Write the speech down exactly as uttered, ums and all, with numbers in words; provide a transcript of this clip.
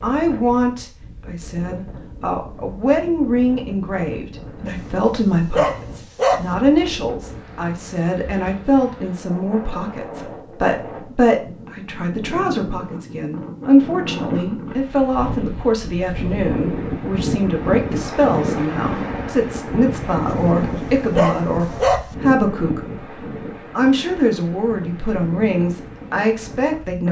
"I want," I said, "a, a wedding ring engraved." I felt in my pockets. "Not initials," I said, and I felt in some more pockets. "But but " I tried the trouser pockets again. Unfortunately it fell off in the course of the afternoon, which seemed to break the spell somehow. Tzitz, mitzvah, or Ichabod, or Habakkuk. I'm sure there's a word you put on rings. I expect they'd know